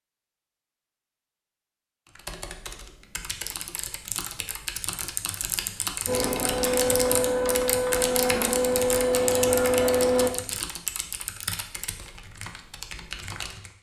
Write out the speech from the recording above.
(no speech)